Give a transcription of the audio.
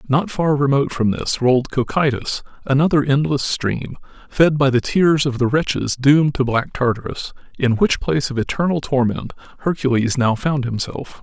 Not far remote from this rolled Cocytus, another endless stream, fed by the tears of the wretches doomed to black Tartarus, in which place of eternal torment Hercules now found himself.